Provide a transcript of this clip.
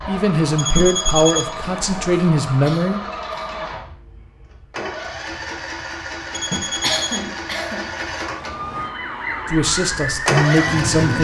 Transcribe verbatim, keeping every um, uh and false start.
Even his impaired power of concentrating his memory to assist us in making something